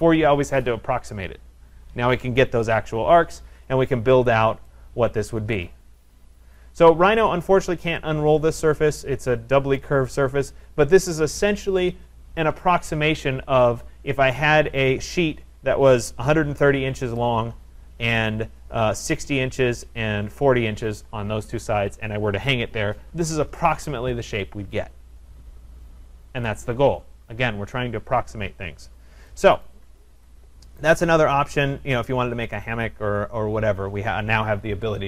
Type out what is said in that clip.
Before you always had to approximate it. Now we can get those actual arcs, and we can build out what this would be. So Rhino unfortunately can't unroll this surface. It's a doubly curved surface, but this is essentially an approximation of if I had a sheet that was 130 inches long and 60 inches and 40 inches on those two sides, and I were to hang it there, this is approximately the shape we'd get. And that's the goal. Again, we're trying to approximate things. So that's another option. If you wanted to make a hammock or whatever, we now have the ability